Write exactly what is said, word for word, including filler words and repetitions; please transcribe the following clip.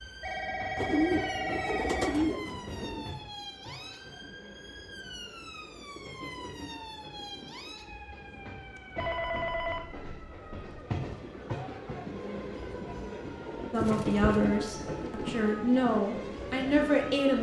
Some of the others. Sure, no, I never ate a